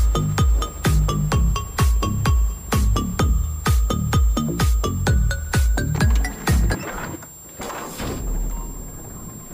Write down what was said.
(no speech)